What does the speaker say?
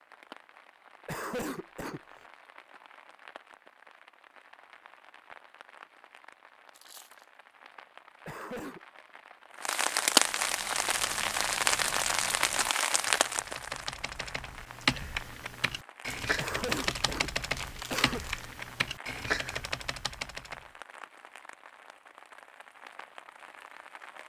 (no speech)